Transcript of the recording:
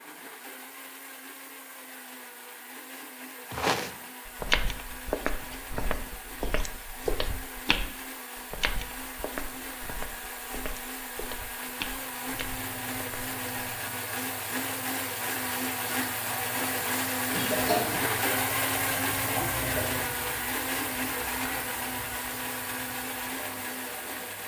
(no speech)